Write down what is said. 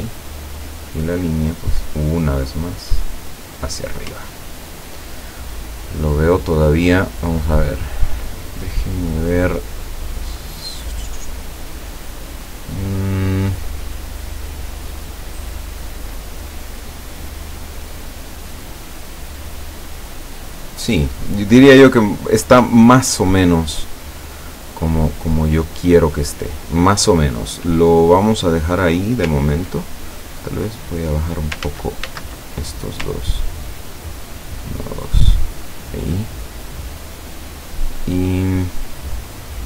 y la línea pues una vez más hacia arriba. Lo veo todavía, vamos a ver, déjenme ver. Sí, diría yo que está más o menos como yo quiero que esté, más o menos. Lo vamos a dejar ahí de momento. Tal vez voy a bajar un poco estos dos nodos ahí. Y